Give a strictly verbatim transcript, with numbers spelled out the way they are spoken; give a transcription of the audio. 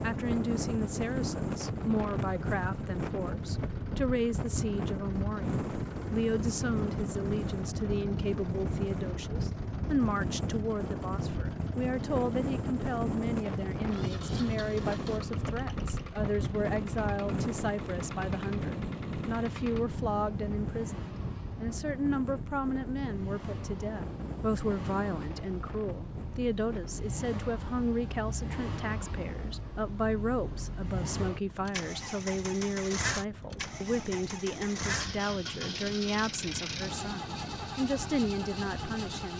after inducing the Saracens, more by craft than force, to raise the siege of Amorium, Leo disowned his allegiance to the incapable Theodosius and marched toward the Bosphorus. We are told that he compelled many of their inmates to marry by force of threats. Others were exiled to Cyprus by the hundred. Not a few were flogged and imprisoned, and a certain number of prominent men were put to death. Both were violent and cruel. Theodotus is said to have hung recalcitrant taxpayers up by ropes above smoky fires till they were nearly stifled, whipping to the Empress Dowager during the absence of her son. And Justinian did not punish him